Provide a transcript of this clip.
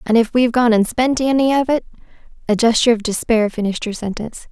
And if we've gone and spent any of it," a gesture of despair finished her sentence,